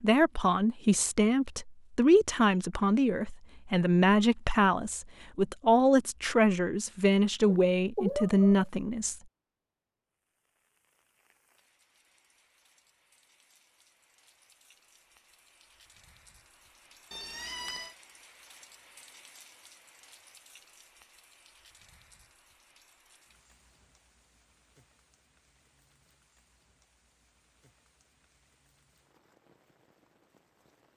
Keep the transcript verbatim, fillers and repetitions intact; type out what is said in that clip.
Thereupon he stamped three times upon the earth, and the magic palace, with all its treasures, vanished away into the nothingness.